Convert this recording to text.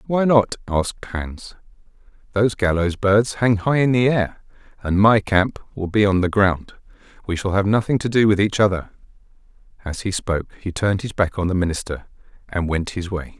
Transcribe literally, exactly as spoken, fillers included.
"Why not?" asked Hans. "Those gallows birds hang high in the air, and my camp will be on the ground. We shall have nothing to do with each other." As he spoke, he turned his back on the minister and went his way.